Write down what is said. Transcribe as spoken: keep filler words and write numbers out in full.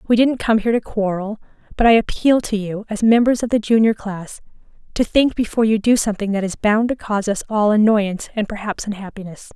We didn't come here to quarrel, but I appeal to you, as members of the junior class, to think before you do something that is bound to cause us all annoyance and perhaps unhappiness.